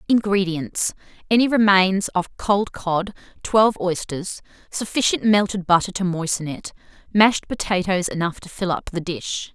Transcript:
Ingredients: any remains of cold cod, 12 oysters, sufficient melted butter to moisten it, mashed potatoes enough to fill up the dish.